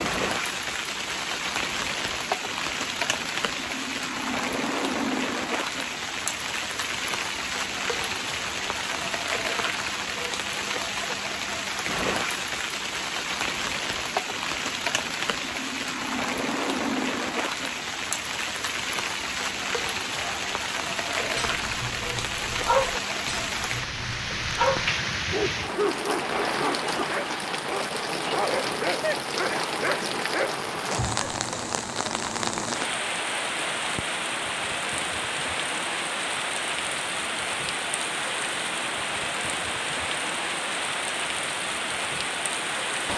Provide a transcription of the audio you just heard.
(no speech)